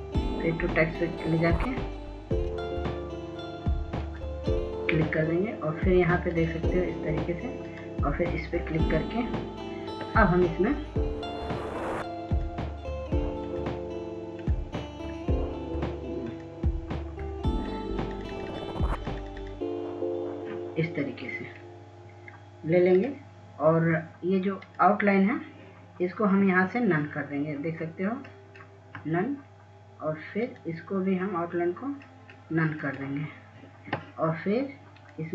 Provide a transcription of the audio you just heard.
फिर to text पे ले जाके क्लिक कर देंगे और फिर यहाँ पे देख सकते हो इस तरीके से, और फिर इस पर क्लिक करके अब हम इसमें इस तरीके से ले लेंगे और ये जो आउटलाइन है इसको हम यहाँ से नन कर देंगे, देख सकते हो नन, और फिर इसको भी हम आउटलाइन को नन कर देंगे और फिर